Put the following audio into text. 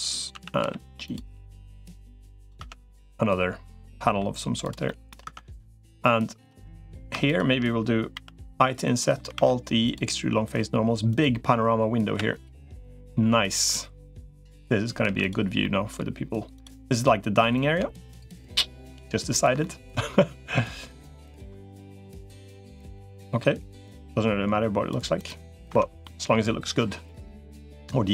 another panel of some sort there. And here maybe we'll do IT inset, Alt E, extrude long face normals, big panorama window here. Nice. This is going to be a good view now for the people. This is like the dining area. Just decided. Okay. Doesn't really matter what it looks like, but as long as it looks good.